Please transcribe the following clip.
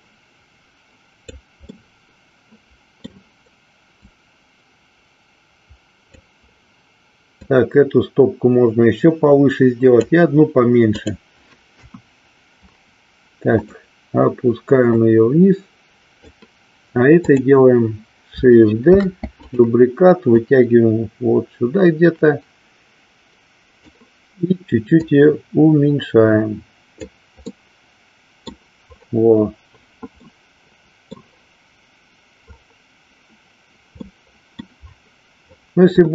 Так, эту стопку можно еще повыше сделать и одну поменьше. Так, опускаем ее вниз. А это делаем Shift-D, дубликат, вытягиваем вот сюда где-то. И чуть-чуть ее уменьшаем. Вот. Если